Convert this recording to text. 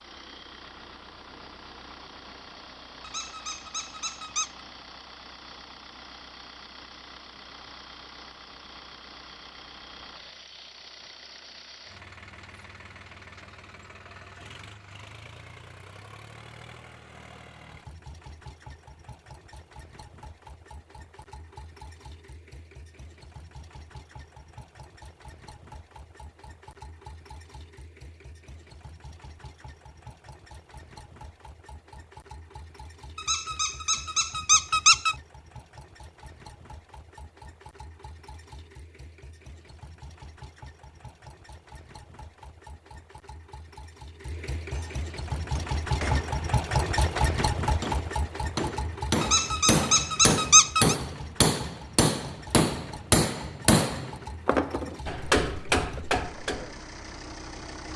(no speech)